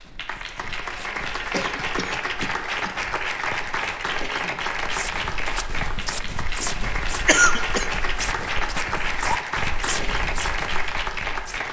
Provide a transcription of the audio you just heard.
(no speech)